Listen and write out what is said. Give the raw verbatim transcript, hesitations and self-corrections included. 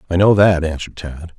"I know that," answered Tad.